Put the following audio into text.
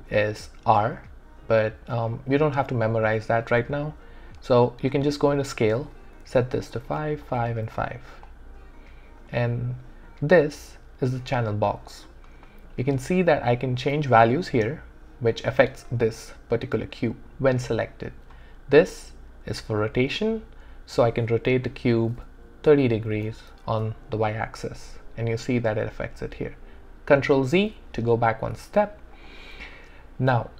is R, but you don't have to memorize that right now. So you can just go into scale, set this to 5, 5, and 5. And this is the channel box. You can see that I can change values here, which affects this particular cube when selected. This is for rotation, so I can rotate the cube 30 degrees on the y-axis, and you see that it affects it here. Control Z to go back one step. Now